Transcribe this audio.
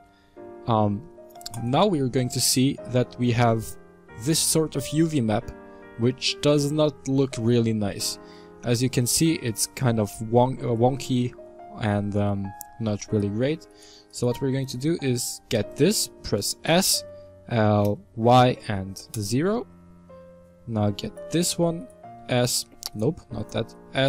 Now we are going to see that we have this sort of UV map, which does not look really nice. As you can see, it's kind of wonky and not really great. So what we're going to do is get this, press S, L, Y, and 0. Now get this one, S, nope, not that,